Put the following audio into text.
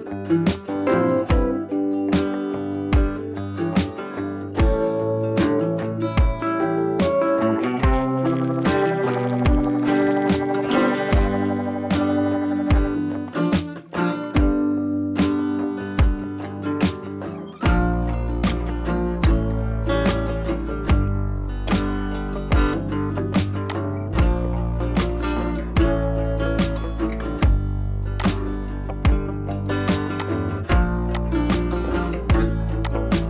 (no speech)